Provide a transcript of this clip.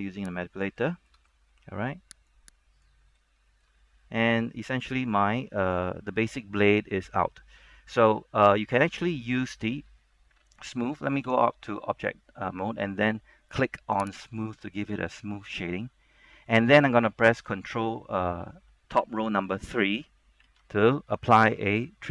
using the manipulator. Alright, and essentially my the basic blade is out. So you can actually use the smooth. Let me go up to object mode and then click on smooth to give it a smooth shading, and then I'm going to press Control top row number 3 to apply a